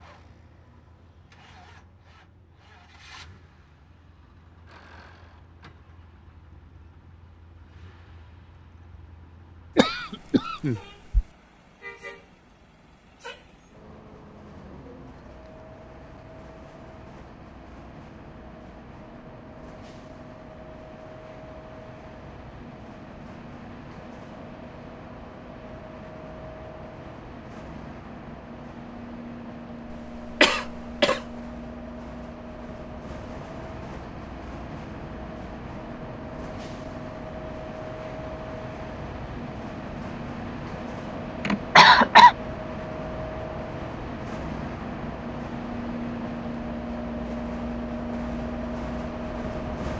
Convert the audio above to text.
(no speech)